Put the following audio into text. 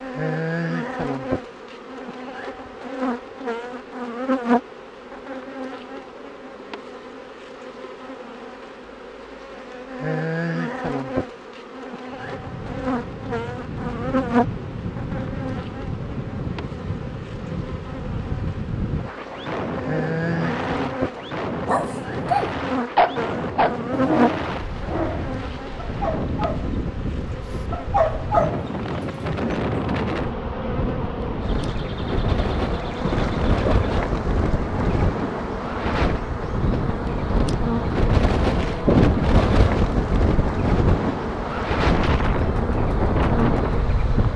Come on. Come on.